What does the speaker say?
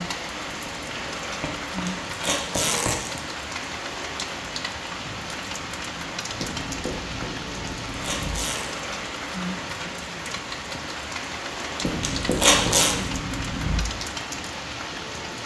(no speech)